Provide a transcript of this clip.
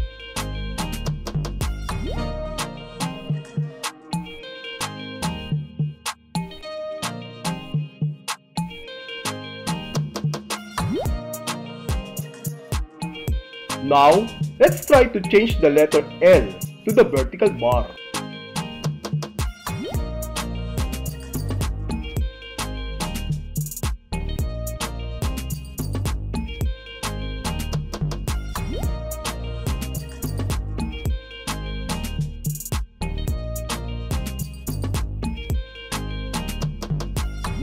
Now, let's try to change the letter L to the vertical bar.